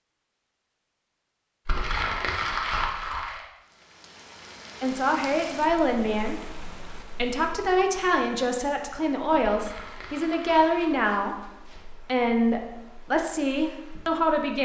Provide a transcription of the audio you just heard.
And saw Harriet's violin man, and talked to that Italian Joe set up to clean the oils. He's in the gallery now. And let's see, I don't know how to begin.